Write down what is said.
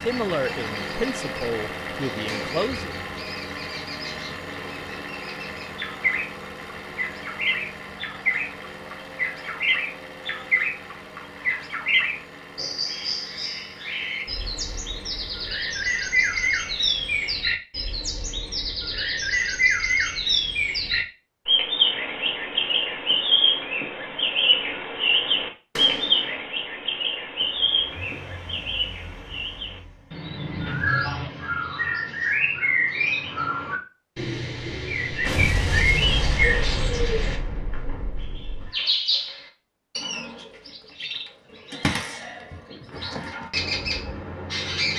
similar in principle to the enclosure.